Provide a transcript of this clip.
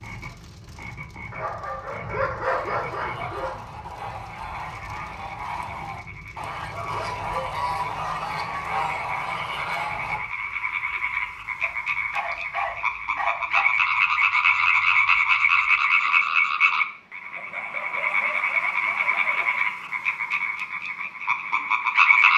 (no speech)